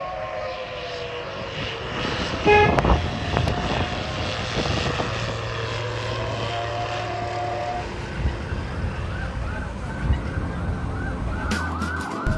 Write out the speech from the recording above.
(no speech)